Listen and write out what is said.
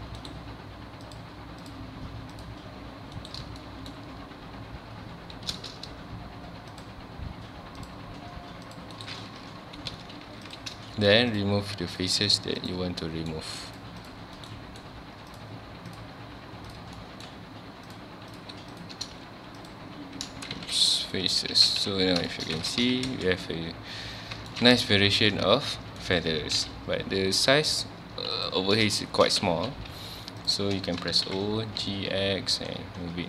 Then remove the faces that you want to remove. Faces. So now if you can see, we have a nice variation of feathers, but the size over here is quite small, so you can press O, G, X and move it.